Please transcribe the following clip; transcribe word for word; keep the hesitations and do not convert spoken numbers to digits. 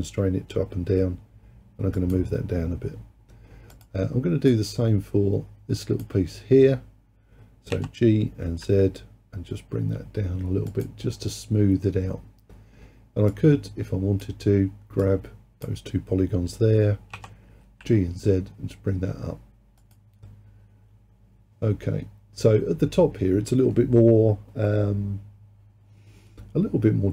constrain it to up and down, and I'm going to move that down a bit. Uh, I'm going to do the same for this little piece here. So G and Z, and just bring that down a little bit just to smooth it out. And I could, if I wanted to, grab those two polygons there, G and Z, and just bring that up. Okay, so at the top here it's a little bit more um, a little bit more